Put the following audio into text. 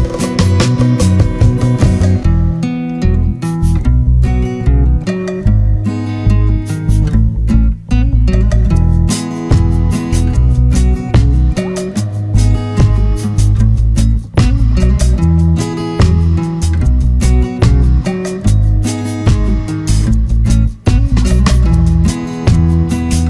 (no speech)